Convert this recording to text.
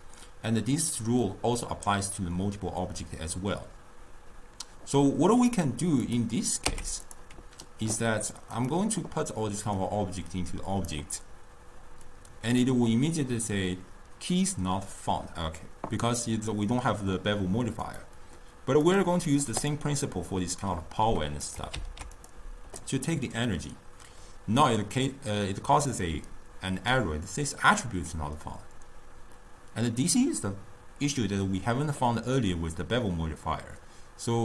And this rule also applies to the multiple object as well. So what we can do in this case is that I'm going to put all this kind of object into the object, and it will immediately say keys not found, okay, because we don't have the bevel modifier. But we're going to use the same principle for this kind of power and stuff to take the energy. Now it causes an error. It says attribute is not found. And this is the issue that we haven't found earlier with the bevel modifier. So